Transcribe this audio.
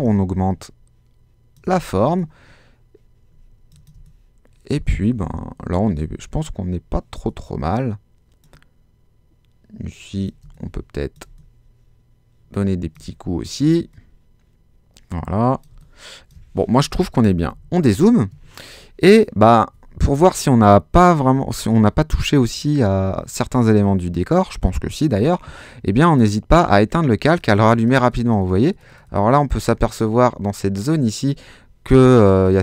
On augmente la forme. Et puis, ben, là, je pense qu'on n'est pas trop mal. Ici, on peut peut-être donner des petits coups aussi. Voilà. Bon, moi, je trouve qu'on est bien. On dézoome. Et, bah, pour voir si on n'a pas touché aussi à certains éléments du décor, je pense que si d'ailleurs, eh bien, on n'hésite pas à éteindre le calque, à le rallumer rapidement, vous voyez. Alors là, on peut s'apercevoir dans cette zone ici que y a